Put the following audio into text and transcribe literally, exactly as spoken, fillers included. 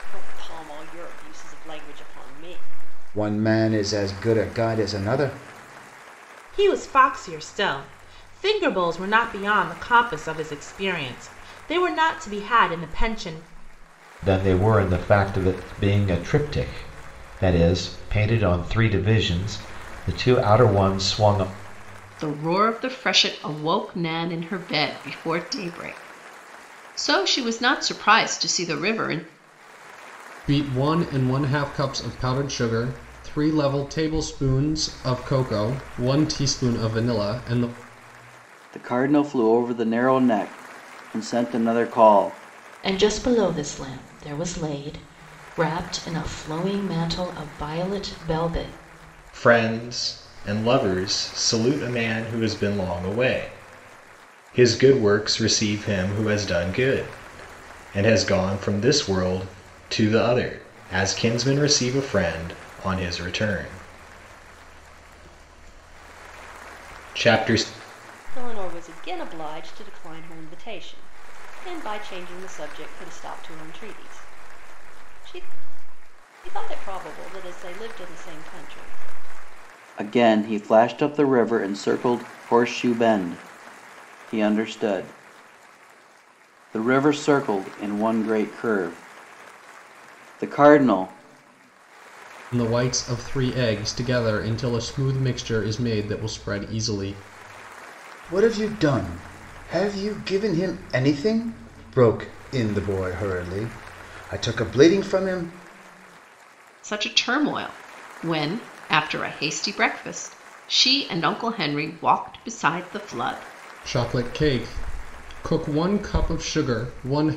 Don't palm all your abuses of language upon me. One man is as good a guide as another. He was foxier still. Finger bowls were not beyond the compass of his experience. They were not to be had in the pension than they were in the fact of it being a triptych, that is, painted on three divisions. The two outer ones swung up. The roar of the freshet awoke Nan in her bed before daybreak. So she was not surprised to see the river and beat one and one half cups of powdered sugar, three level tablespoons of cocoa, one teaspoon of vanilla, and the... The cardinal flew over the narrow neck and sent another call. And just below this lamp there was laid, wrapped in a flowing mantle of violet velvet. Friends and lovers salute a man who has been long away. His good works receive him who has done good, and has gone from this world to the other, as kinsmen receive a friend on his return. Chapters. Eleanor was again obliged to decline her invitation, and by changing the subject put a stop to her entreaties. She, she thought it probable that as they lived in the same country. Again he flashed up the river and circled Horseshoe Bend. He understood. The river circled in one great curve. The cardinal and the whites of three eggs together until a smooth mixture is made that will spread easily. What have you done? Have you given him anything? Broke in the boy hurriedly. I took a bleeding from him. Such a turmoil when, after a hasty breakfast, she and Uncle Henry walked beside the flood. Chocolate cake. Cook one cup of sugar, one